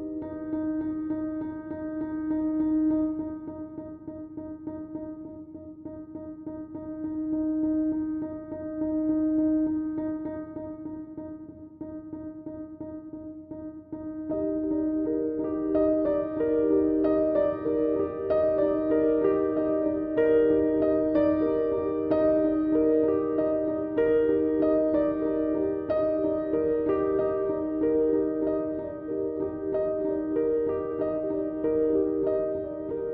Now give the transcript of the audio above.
(no speech)